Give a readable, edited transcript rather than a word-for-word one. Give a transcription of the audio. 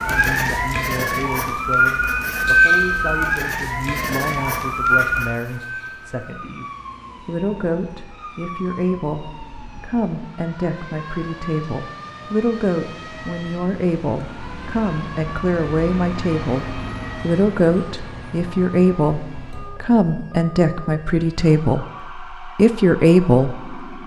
Little goat, if you're able, come and deck my pretty table. Little goat, when you're able, come and clear away my table. Little goat, if you're able, come and deck my pretty table. If you're able,